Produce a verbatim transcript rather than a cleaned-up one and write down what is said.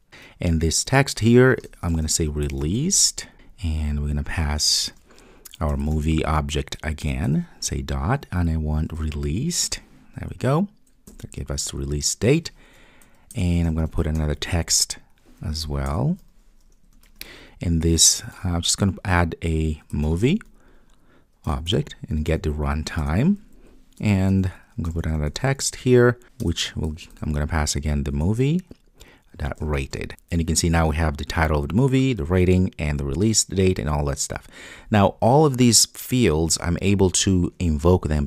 And this text here, I'm going to say released, and we're going to pass our movie object again, say dot, and I want released. There we go. That gave us the release date. And I'm going to put another text as well. In this, I'm just going to add a movie object and get the runtime. And I'm going to put another text here, which will, I'm going to pass again the movie dot rated. And you can see now we have the title of the movie, the rating, and the release date, and all that stuff. Now, all of these fields, I'm able to invoke them